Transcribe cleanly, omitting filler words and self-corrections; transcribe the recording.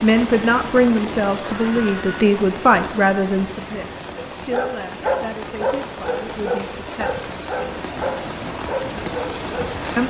Men could not bring themselves to believe that these would fight rather than submit, still less that if they did fight it would be successful.